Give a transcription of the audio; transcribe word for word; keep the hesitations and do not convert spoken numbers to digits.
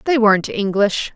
They weren't English.